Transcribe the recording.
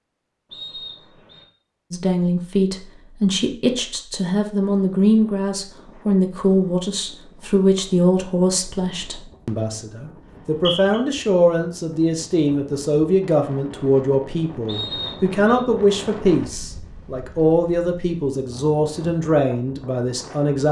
Dangling feet, and she itched to have them on the green grass or in the cool waters through which the old horse splashed. Ambassador, the profound assurance of the esteem of the Soviet government toward your people, who cannot but wish for peace, like all the other peoples exhausted and drained by this unexampled